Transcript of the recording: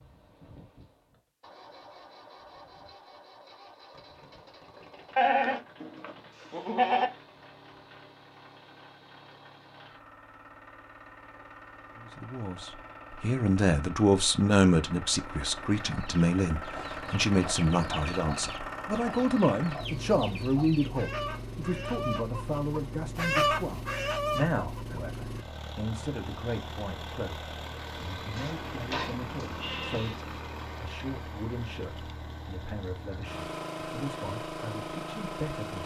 Here and there the dwarfs murmured an obsequious greeting to Meilin, and she made some light-hearted answer. Had I called to mind the charm for a wounded hawk, which was taught me by the fowler of Gaston de Troyes. Now, however, instead of the great white cloak, no clothes on the hood, save a short wooden shirt and a pair of leather shoes. It was why I would teach you better than